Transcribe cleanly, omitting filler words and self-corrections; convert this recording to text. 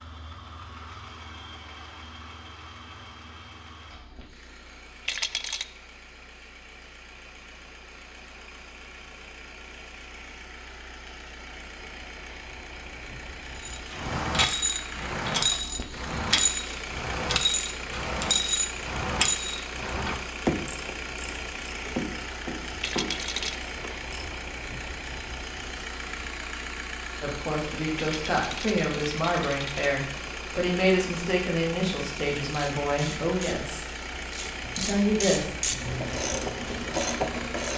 Of course the big ghost got clean over this My Brain affair. But he made his mistake in the initial stages, my boy. Oh, yes. I'll tell you this.